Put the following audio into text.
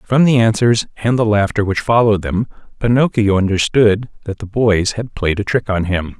From the answers and the laughter which followed them, Pinocchio understood that the boys had played a trick on him.